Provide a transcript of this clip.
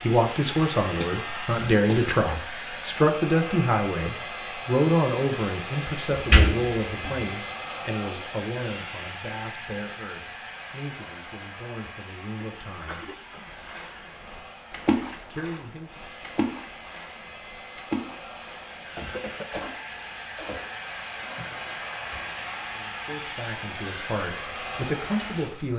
He walked his horse onward, not daring to trot, struck the dusty highway, rode on over an imperceptible roll of the plains, and was alone on a vast bare earth, naked as when born from the womb of time. Carrying him forced back into his heart with a comfortable feeling